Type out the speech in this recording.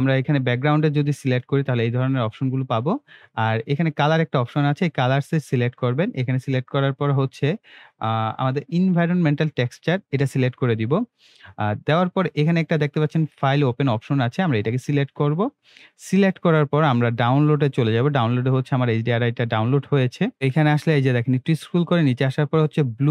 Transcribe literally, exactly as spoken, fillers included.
আমরা এখানে ব্যাকগ্রাউন্ডে যদি সিলেক্ট করি তাহলে এই ধরনের অপশনগুলো পাবো। আর এখানে কালার একটা অপশন আছে, এই কালারসে সিলেক্ট করবেন। এখানে সিলেক্ট করার পর হচ্ছে আ আমাদের এনভায়রনমেন্টাল টেক্সচার এটা সিলেক্ট করে দিব। আ দেওয়ার পর এখানে একটা দেখতে পাচ্ছেন ফাইল ওপেন অপশন আছে, আমরা এটাকে সিলেক্ট করব। সিলেক্ট করার পর আমরা ডাউনলোডে চলে যাব। ডাউনলোডে হচ্ছে আমার এইচডিআরআইটা ডাউনলোড হয়েছে। এখানে আসলে এই যে দেখেন একটু স্ক্রল করে নিচে আসার পর হচ্ছে ব্লু